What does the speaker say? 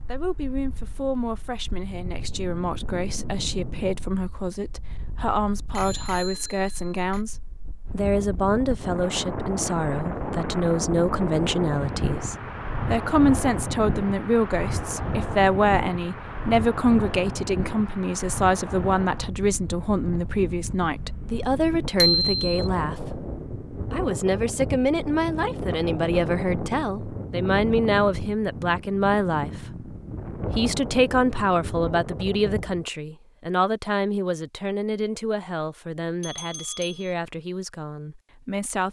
There will be room for 4 more freshmen here next year, remarked Grace as she appeared from her closet, her arms piled high with skirts and gowns. There is a bond of fellowship and sorrow that knows no conventionalities. Their common sense told them that real ghosts, if there were any, never congregated in companies the size of the one that had risen to haunt them the previous night. The other returned with a gay laugh. I was never sick a minute in my life that anybody ever heard tell. They mind me now of him that blackened my life. He used to take on powerful about the beauty of the country, and all the time he was a turning it into a hell for them that had to stay here after he was gone. Miss South